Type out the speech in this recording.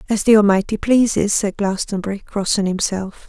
"As the Almighty pleases," said Glastonbury, crossing himself.